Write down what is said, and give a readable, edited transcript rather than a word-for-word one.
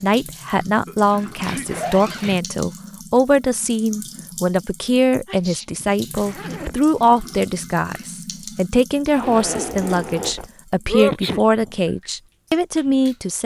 Night had not long cast its dark mantle over the scene when the fakir and his disciple threw off their disguise, and taking their horses and luggage, appeared before the cage. "Give it to me to